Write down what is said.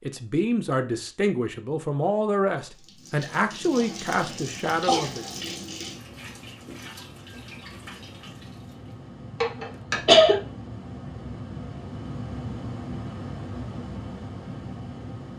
Its beams are distinguishable from all the rest, and actually cast a shadow of the...